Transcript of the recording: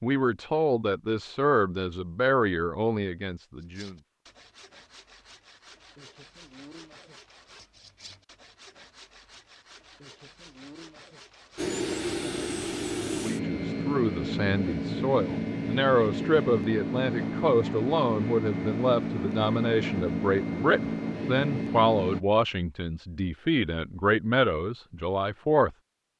We were told that this served as a barrier only against the June. Through the sandy soil. The narrow strip of the Atlantic coast alone would have been left to the domination of Great Britain. Then followed Washington's defeat at Great Meadows, July 4th.